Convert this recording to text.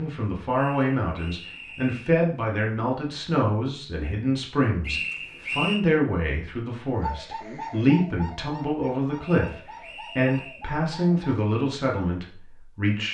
from the faraway mountains and fed by their melted snows and hidden springs, find their way through the forest, leap and tumble over the cliff, and passing through the little settlement, reach